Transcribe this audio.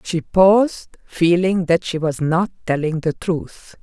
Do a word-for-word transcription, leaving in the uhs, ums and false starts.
She paused, feeling that she was not telling the truth.